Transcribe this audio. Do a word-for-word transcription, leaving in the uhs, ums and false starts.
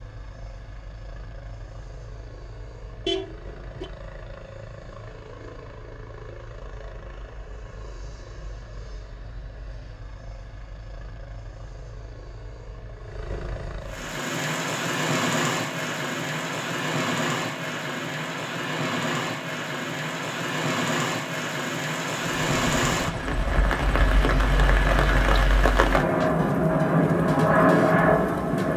(no speech)